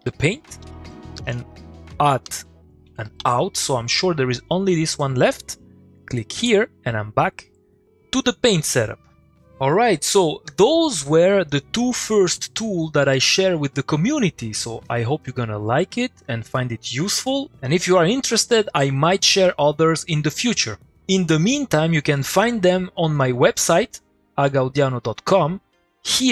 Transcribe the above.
the paint and add an out, so I'm sure there is only this one left. Click here and I'm back to the paint setup. Alright, so those were the two first tools that I share with the community, so I hope you're gonna like it and find it useful, and if you are interested, I might share others in the future. In the meantime, you can find them on my website, agaudiano.com. Here